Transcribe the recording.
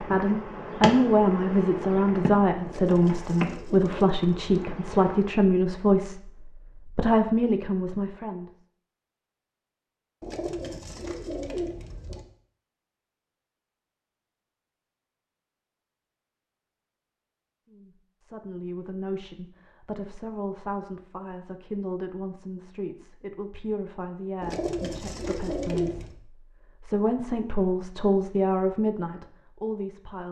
Madam, I am aware my visits are undesired, said Ormiston, with a flushing cheek and slightly tremulous voice, but I have merely come with my friend. Suddenly with a notion that if several thousand fires are kindled at once in the streets, it will purify the air and check the pestilence. So when St. Paul's tolls the hour of midnight, all these piles